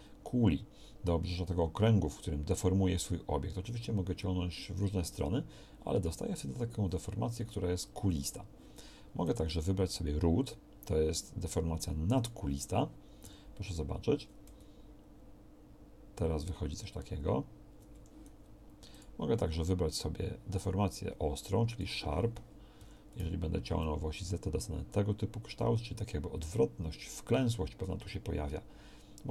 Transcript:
kuli do obrzeża tego okręgu, w którym deformuję swój obiekt. Oczywiście mogę ciągnąć w różne strony, ale dostaję wtedy taką deformację, która jest kulista. Mogę także wybrać sobie ród, to jest deformacja nadkulista. Proszę zobaczyć. Teraz wychodzi coś takiego. Mogę także wybrać sobie deformację ostrą, czyli sharp. Jeżeli będę ciągnął w osi Z, to dostanę tego typu kształt, czyli tak jakby odwrotność, wklęsłość pewna tu się pojawia.